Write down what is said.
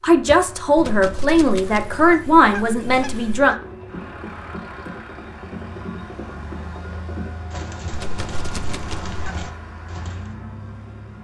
I just told her plainly that currant wine wasn't meant to be drunk.